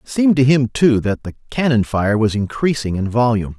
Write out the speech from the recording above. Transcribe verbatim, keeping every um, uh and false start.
seemed to him, too, that the cannon fire was increasing in volume.